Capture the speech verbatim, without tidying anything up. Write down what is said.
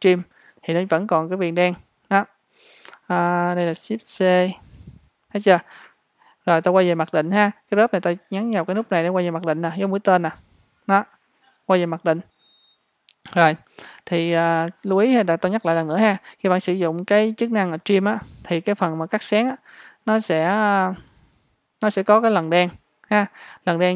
trim thì nó vẫn còn cái viền đen đó. À, đây là Shift C, thấy chưa? Rồi ta quay về mặc định ha, cái lớp này ta nhấn vào cái nút này để quay về mặc định nè, giống mũi tên nè, đó, quay về mặc định. Rồi thì à, lưu ý là tôi nhắc lại lần nữa ha, khi bạn sử dụng cái chức năng là trim á, thì cái phần mà cắt xén á, nó sẽ nó sẽ có cái lần đen ha, lần đen